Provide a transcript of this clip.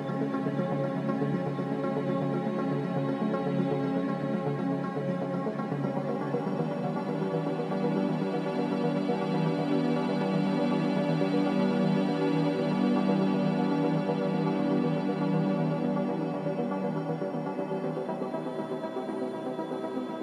(no speech)